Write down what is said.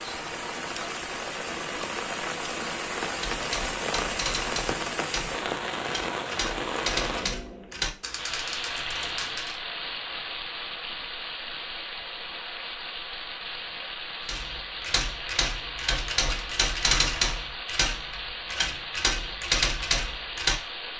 (no speech)